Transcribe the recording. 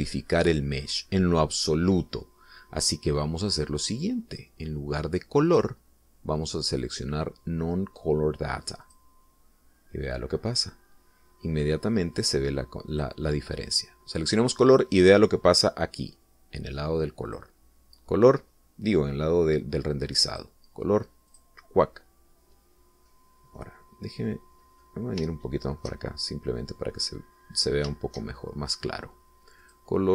modificar el mesh en lo absoluto. Así que vamos a hacer lo siguiente. En lugar de color, vamos a seleccionar Non-Color Data. Y vea lo que pasa. Inmediatamente se ve la diferencia. Seleccionamos color y vea lo que pasa aquí, en el lado del color. Color, digo, en el lado del renderizado. Color, cuac. Ahora, déjeme, voy a venir un poquito más para acá, simplemente para que se vea un poco mejor, más claro. Color.